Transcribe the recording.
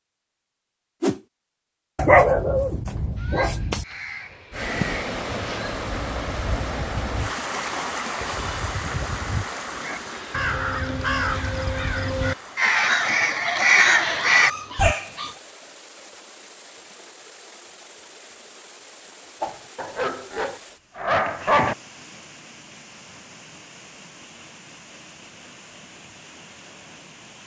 (no speech)